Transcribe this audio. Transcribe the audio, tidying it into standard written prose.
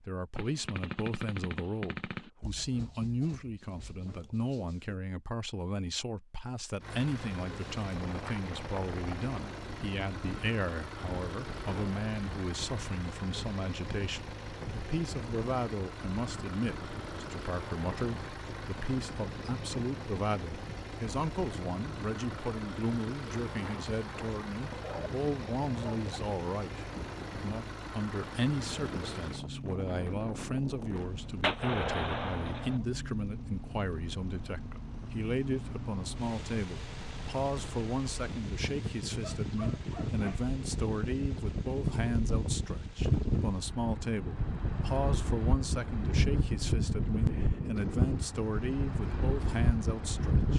There are policemen at both ends of the road who seem unusually confident that no one carrying a parcel of any sort passed at anything like the time when the thing was probably done. He had the air, however, of a man who is suffering from some agitation. A piece of bravado, I must admit, Mr. Parker muttered. A piece of absolute bravado. His uncle's one, Reggie put in gloomily, jerking his head toward me. Old Walmsley's all right. Not under any circumstances would I allow friends of yours to be irritated by the indiscriminate inquiries of detective. He laid it upon a small table, paused for 1 second to shake his fist at me, and advanced toward Eve with both hands outstretched. Upon a small table, paused for 1 second to shake his fist at me, and advanced toward Eve with both hands outstretched.